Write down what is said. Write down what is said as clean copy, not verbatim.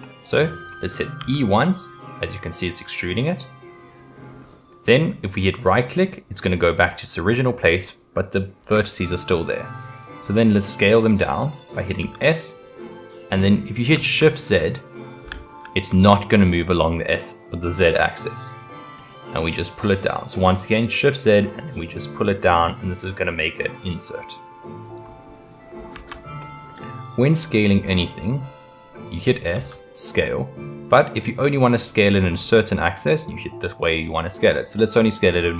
So let's hit E once. As you can see, it's extruding it. Then if we hit right click, it's going to go back to its original place, but the vertices are still there. So then let's scale them down by hitting S. And then if you hit Shift Z, it's not going to move along the S or the Z axis. And we just pull it down. So once again, Shift Z, and then we just pull it down, and this is going to make it insert. When scaling anything, you hit S, scale, but if you only want to scale it in a certain axis, you hit the way you want to scale it. So let's only scale it in